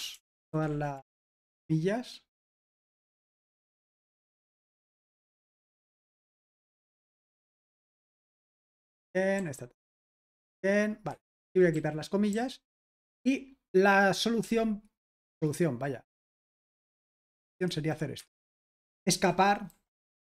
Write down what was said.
todas las millas. Bien, está bien, vale. Y voy a quitar las comillas. Y la solución, vaya. La solución sería hacer esto. Escapar